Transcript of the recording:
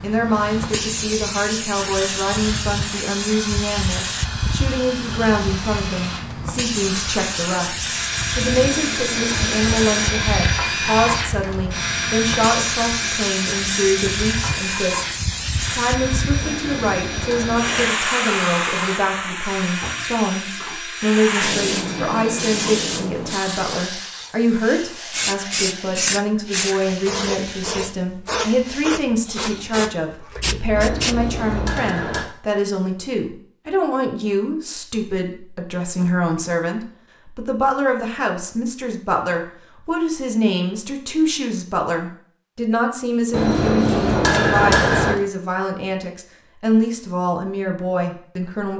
In their minds they could see the hardy cowboys riding in front of the unreasoning animals, shooting into the ground in front of them, seeking to check the rush. With amazing quickness the animal lunged ahead, paused suddenly, then shot across the plain in a series of leaps and twists. Time moved swiftly to the right, so as not to get a tug on the rope over the back of the pony. "Stone," murmured Miss Brady, her eyes staring viciously at Tad Butler. "Are you hurt?" asked Bigfoot, running to the boy and reaching out to assist him. "I had 3 things to take charge of: the parrot and my charming friend. That is only 2. I don't want you, stupid," addressing her own servant, "but the butler of the house, Mister's butler. What is his name? Mr. Two Shoes' butler." It did not seem as if a human being could survive that series of violent antics, and least of all a mere boy. Then Col.